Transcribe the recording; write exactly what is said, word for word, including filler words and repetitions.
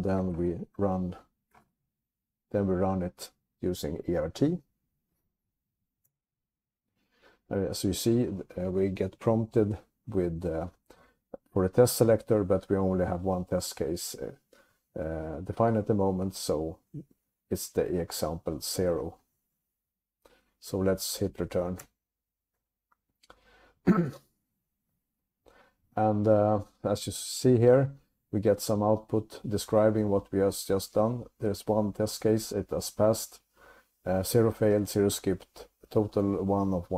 Then we run, then we run it using E R T. As you see, uh, we get prompted with uh, for a test selector, but we only have one test case uh, uh, defined at the moment, so it's the example zero. So let's hit return. And uh, as you see here, we get some output describing what we have just done. There's one test case, it has passed, uh, zero failed, zero skipped, total one of one.